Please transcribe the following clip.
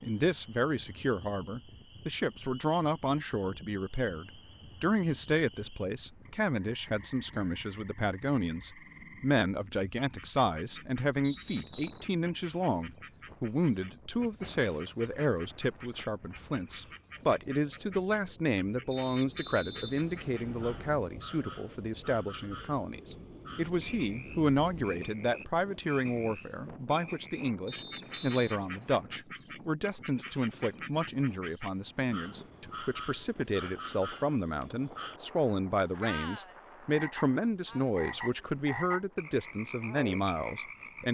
In this very secure harbor, the ships were drawn up on shore to be repaired. During his stay at this place, Cavendish had some skirmishes with the Patagonians, men of gigantic size and having feet 18 inches long, who wounded 2 of the sailors with arrows tipped with sharpened flints. But it is to the last name that belongs the credit of indicating the locality suitable for the establishing of colonies. It was he who inaugurated that privateering warfare by which the English, and later on the Dutch, were destined to inflict much injury upon the Spaniards, which precipitated itself from the mountain, swollen by the rains, made a tremendous noise which could be heard at the distance of many miles, and